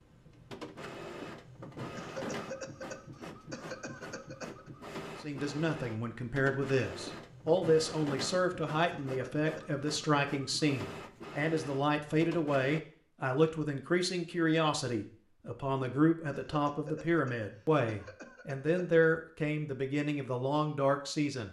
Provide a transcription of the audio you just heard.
Does nothing when compared with this. All this only served to heighten the effect of this striking scene, and as the light faded away, I looked with increasing curiosity upon the group at the top of the pyramid way, and then there came the beginning of the long dark season.